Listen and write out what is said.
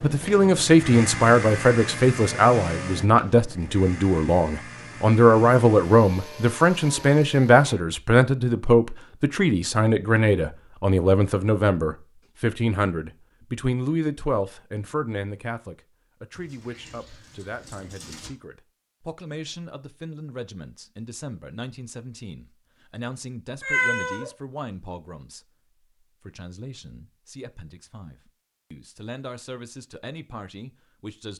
But the feeling of safety inspired by Frederick's faithless ally was not destined to endure long. On their arrival at Rome, the French and Spanish ambassadors presented to the Pope the treaty signed at Granada on the 11th of November, 1500, between Louis XII and Ferdinand the Catholic, a treaty which up to that time had been secret. Proclamation of the Finland Regiment in December 1917, announcing desperate remedies for wine pogroms. For translation, see Appendix 5. To lend our services to any party which does